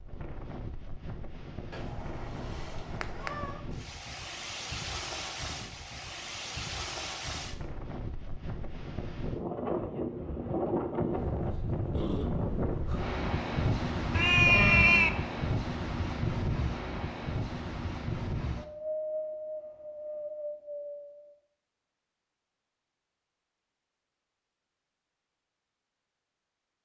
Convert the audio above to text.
(no speech)